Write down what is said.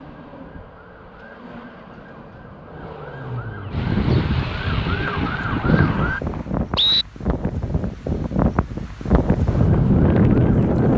(no speech)